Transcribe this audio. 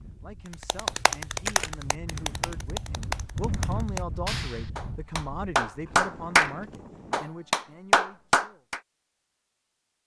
like himself, and he and the men who herd with him will calmly adulterate the commodities they put upon the market, and which annually